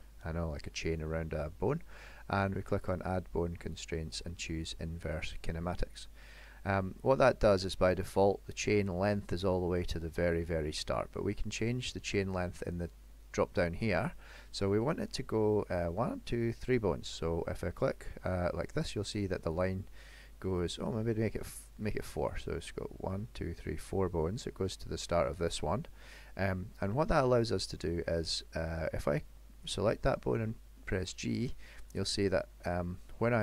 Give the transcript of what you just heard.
I know, like a chain around a bone, and we click on Add Bone Constraints and choose Inverse Kinematics. What that does is, by default, the chain length is all the way to the very start, but we can change the chain length in the drop down here. So we want it to go 1, 2, 3 bones. So if I click like this, you'll see that the line goes, oh, maybe make it 4. So it's got 1, 2, 3, 4 bones. It goes to the start of this one, and what that allows us to do is, if I select that bone and press G, you'll see that when I